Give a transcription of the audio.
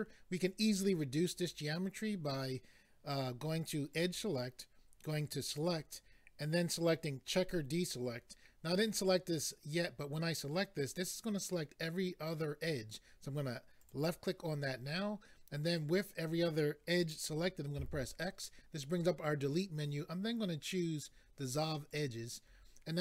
we can easily reduce this geometry by going to Edge Select, going to Select, and then selecting Checker Deselect. Now I didn't select this yet, but when I select this, this is going to select every other edge. So I'm going to left click on that now, and then with every other edge selected, I'm going to press X. This brings up our delete menu. I'm then going to choose Dissolve Edges.